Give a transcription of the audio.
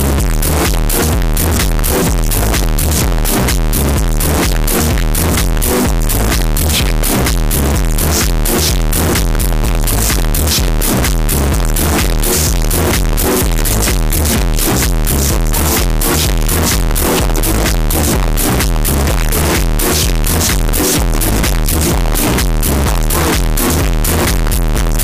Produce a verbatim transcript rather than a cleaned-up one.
(no speech)